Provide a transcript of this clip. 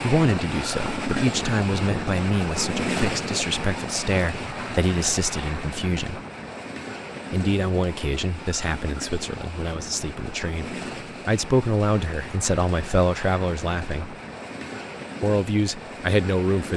He wanted to do so, but each time was met by me with such a fixed, disrespectful stare that he desisted in confusion. Indeed, on one occasion, this happened in Switzerland when I was asleep in the train. I had spoken aloud to her and set all my fellow travelers laughing. Moral views, I had no room for